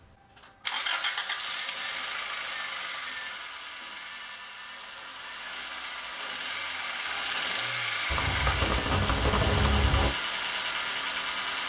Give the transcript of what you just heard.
(no speech)